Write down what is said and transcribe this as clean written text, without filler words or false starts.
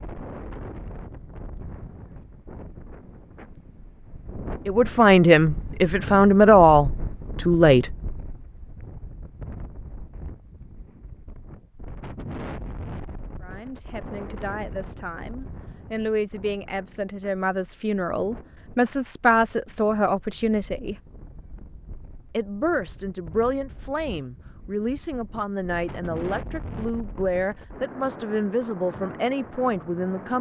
It would find him, if it found him at all, too late. Happening to die at this time, and Louisa being absent at her mother's funeral, Mrs. Sparsit saw her opportunity. It burst into brilliant flame, releasing upon the night an electric blue glare that must have been visible from any point within the compass.